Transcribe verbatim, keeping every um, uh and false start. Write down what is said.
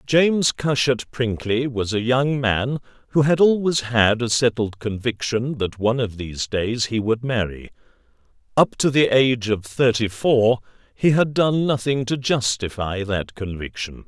James Cushat Prinkley was a young man who had always had a settled conviction that one of these days he would marry. Up to the age of thirty-four, he had done nothing to justify that conviction.